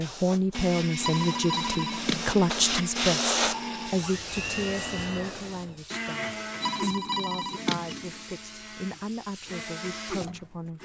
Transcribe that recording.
horny paleness and rigidity, clutched his breast, as if to tear some mortal anguish there, and his glassy eyes were fixed in unutterable reproach upon him.